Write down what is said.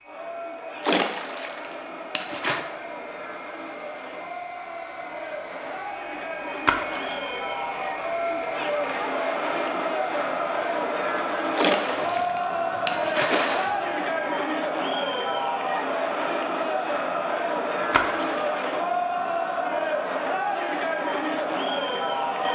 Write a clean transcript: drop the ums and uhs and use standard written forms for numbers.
(no speech)